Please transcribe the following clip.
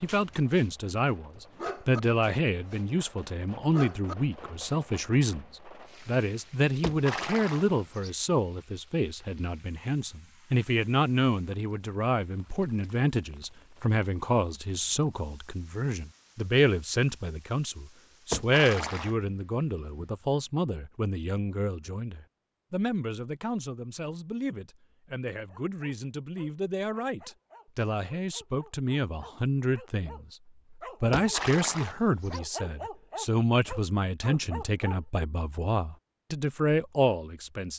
He felt convinced, as I was, that De la Haye had been useful to him only through weak or selfish reasons. That is, that he would have cared little for his soul if his face had not been handsome, and if he had not known that he would derive important advantages from having caused his so-called conversion. The bailiff sent by the council swears that you were in the gondola with a false mother when the young girl joined her. The members of the council themselves believe it, and they have good reason to believe that they are right. De la Haye spoke to me of 100 things, but I scarcely heard what he said, so much was my attention taken up by Bavois. To defray all expenses,